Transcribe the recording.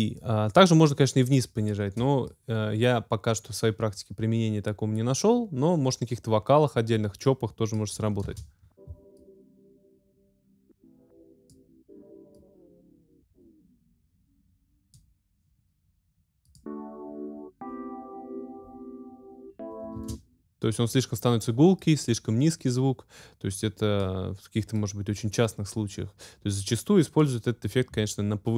Также можно, конечно, и вниз понижать, но я пока что в своей практике применения такому не нашел, но может на каких-то вокалах отдельных, чопах тоже может сработать. То есть он слишком становится гулкий, слишком низкий звук. То есть это в каких-то, может быть, очень частных случаях. То есть зачастую используют этот эффект, конечно, на повышение.